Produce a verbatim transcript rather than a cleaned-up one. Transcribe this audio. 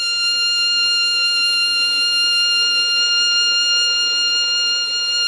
(no speech)